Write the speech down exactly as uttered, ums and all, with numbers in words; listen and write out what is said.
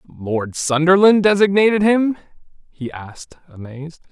Lord Sunderland designated him? He asked, amazed.